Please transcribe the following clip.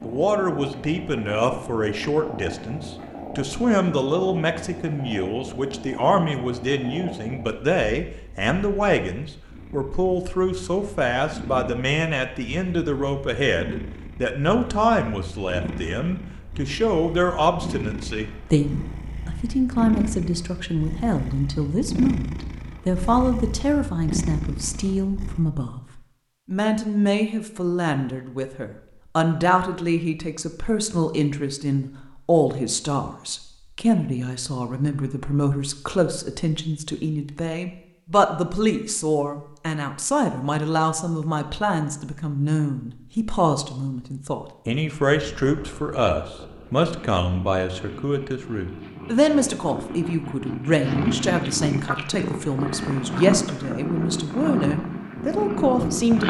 The water was deep enough for a short distance to swim the little Mexican mules which the army was then using, but they, and the wagons, were pulled through so fast by the men at the end of the rope ahead that no time was left them to show their obstinacy. Then, a fitting climax of destruction withheld until this moment, there followed the terrifying snap of steel from above. Manton may have philandered with her. Undoubtedly, he takes a personal interest in all his stars. Kennedy, I saw, remembered the promoter's close attentions to Enid Bay. But the police, or an outsider, might allow some of my plans to become known. He paused a moment in thought. Any fresh troops for us must come by a circuitous route. Then, Mr. Koff, if you could arrange to have the same cut take the film exposed yesterday with Mr. Werner. Little Koff seemed to